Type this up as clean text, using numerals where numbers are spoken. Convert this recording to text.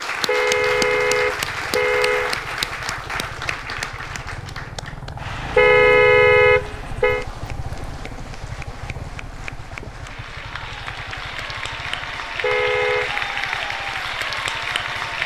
(no speech)